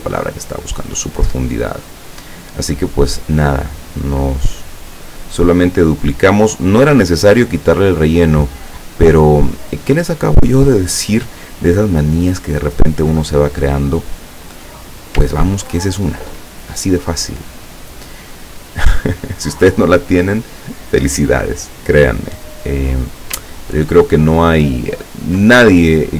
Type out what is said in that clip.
palabra que está buscando, su profundidad. Así que pues nada, solamente duplicamos. No era necesario quitarle el relleno, pero ¿qué les acabo yo de decir de esas manías que de repente uno se va creando? Pues vamos, que esa es una, así de fácil. Si ustedes no la tienen, felicidades, créanme. Pero yo creo que no hay nadie